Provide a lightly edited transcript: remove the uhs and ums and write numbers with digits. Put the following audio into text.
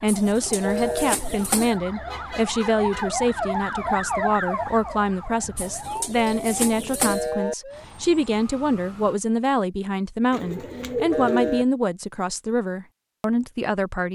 and no sooner had Cap been commanded, if she valued her safety, not to cross the water or climb the precipice, than, as a natural consequence, she began to wonder what was in the valley behind the mountain, and what might be in the woods across the river. Into the other party